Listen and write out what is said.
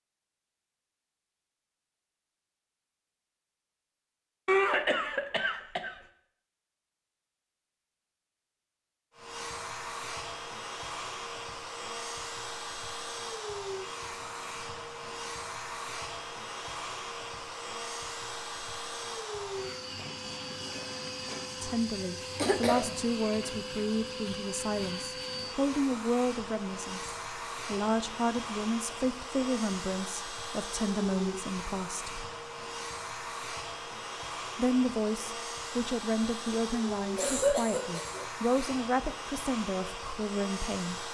Tenderly, the last two words were breathed into the silence, holding a world of reminiscence, a large-hearted woman's faithful remembrance of tender moments in the past. Then the voice, which had rendered the opening lines so quietly, rose in a rapid crescendo of quivering pain,